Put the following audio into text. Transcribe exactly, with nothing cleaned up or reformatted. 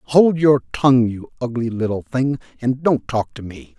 "Hold your tongue, you ugly little thing, and don't talk to me."